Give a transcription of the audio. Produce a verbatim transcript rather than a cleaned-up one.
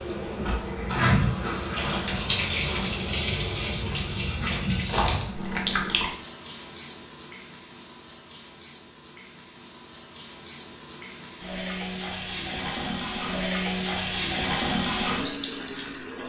(no speech)